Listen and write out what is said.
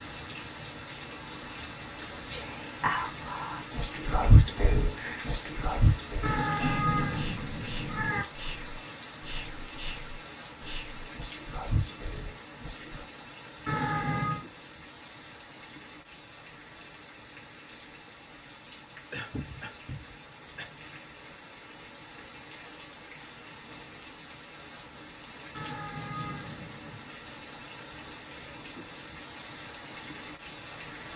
(no speech)